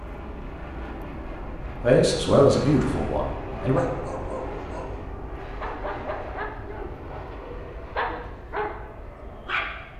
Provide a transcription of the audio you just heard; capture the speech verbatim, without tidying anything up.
This as well as a beautiful one. Anyway.